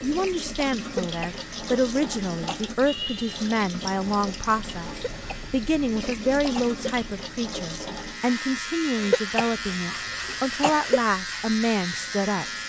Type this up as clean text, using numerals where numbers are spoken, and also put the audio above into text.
You understand, Plato, that originally the earth produced men by a long process, beginning with a very low type of creature, and continually developing it until at last a man stood up.